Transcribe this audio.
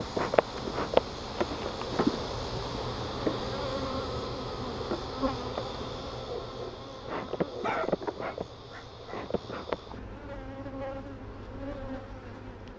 (no speech)